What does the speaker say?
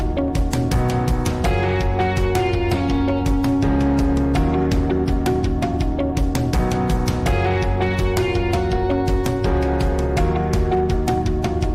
(no speech)